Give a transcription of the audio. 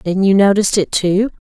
And you noticed it too?